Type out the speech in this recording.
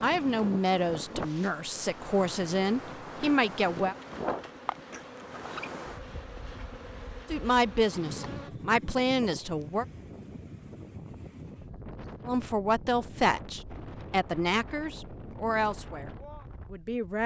I have no meadows to nurse sick horses in. He might get well. Suit my business. My plan is to work them for what they'll fetch, at the Knackers or elsewhere. Would be